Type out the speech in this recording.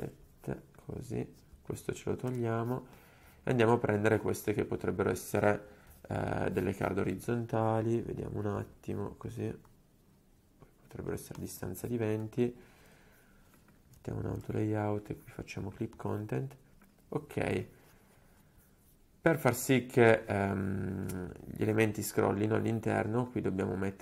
così, questo ce lo togliamo e andiamo a prendere queste che potrebbero essere delle card orizzontali. Vediamo un attimo, così potrebbero essere a distanza di 20. Mettiamo un auto layout e qui facciamo clip content. Ok, per far sì che gli elementi scrollino all'interno, qui dobbiamo mettere